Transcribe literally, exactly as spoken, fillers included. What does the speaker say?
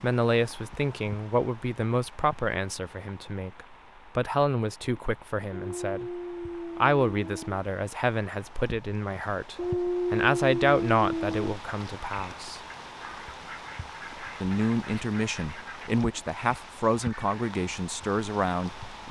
Menelaus was thinking what would be the most proper answer for him to make, but Helen was too quick for him and said, "I will read this matter as heaven has put it in my heart, and as I doubt not that it will come to pass." The noon intermission, in which the half-frozen congregation stirs around